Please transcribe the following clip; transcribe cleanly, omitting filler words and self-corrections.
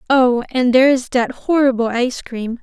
Oh, and there's that horrible ice cream.